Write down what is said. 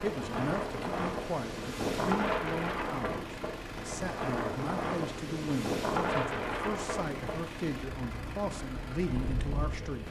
It was enough to keep me quiet for 3 long hours. I sat there with my face to the window, looking for the first sight of her figure on the crossing leading into our street.